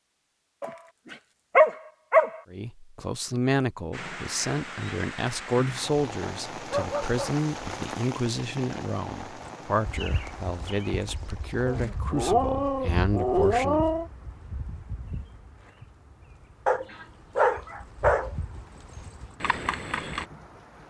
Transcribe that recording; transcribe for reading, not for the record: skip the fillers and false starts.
Closely manacled, was sent under an escort of soldiers to the prison of the Inquisition at Rome. After Helvidius procured a crucible and a portion.